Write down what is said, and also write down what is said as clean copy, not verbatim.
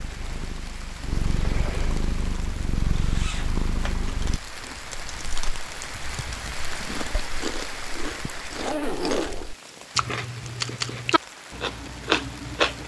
(no speech)